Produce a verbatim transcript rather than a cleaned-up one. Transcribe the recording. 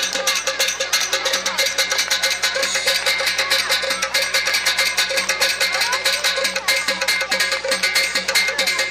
(no speech)